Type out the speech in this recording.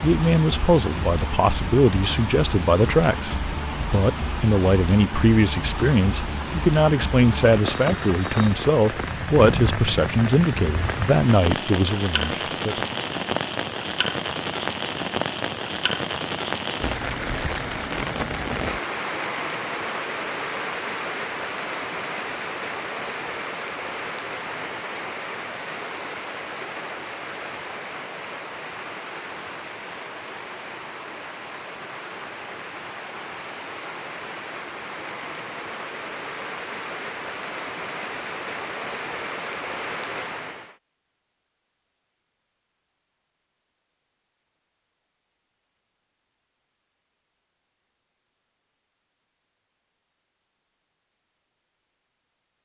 the ape-man was puzzled by the possibilities suggested by the tracks, but in the light of any previous experience, he could not explain satisfactorily to himself what his perceptions indicated. That night, it was arranged that